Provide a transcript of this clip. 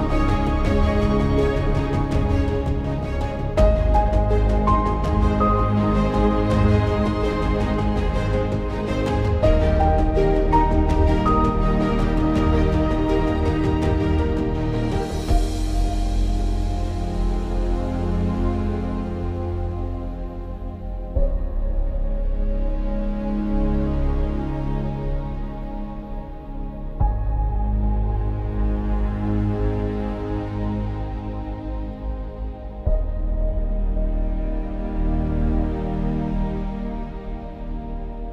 (no speech)